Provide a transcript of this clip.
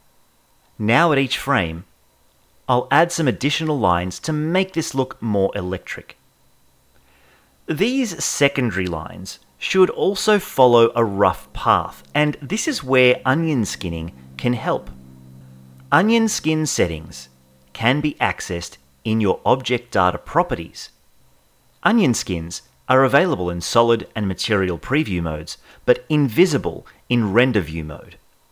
Now at each frame, I'll add some additional lines to make this look more electric. These secondary lines should also follow a rough path, and this is where onion skinning can help. Onion skin settings can be accessed in your Object Data Properties. Onion skins are available in Solid and Material Preview modes, but invisible in Render View mode.